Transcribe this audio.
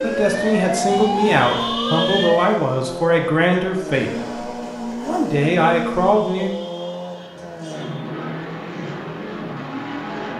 But destiny had singled me out, humble though I was, for a grander fate. One day I crawled near...